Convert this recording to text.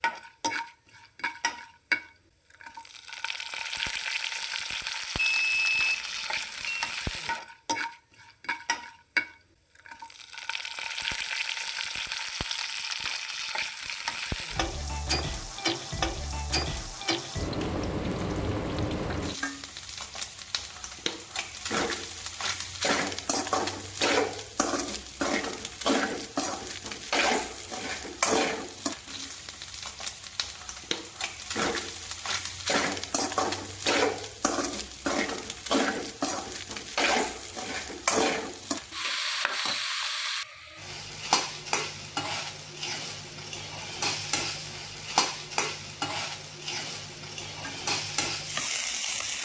(no speech)